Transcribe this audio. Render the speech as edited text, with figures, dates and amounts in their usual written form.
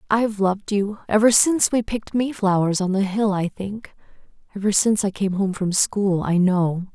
I've loved you ever since we picked mayflowers on the hill, I think. Ever since I came home from school, I know.